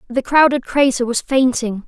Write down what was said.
The crowded crater was fainting.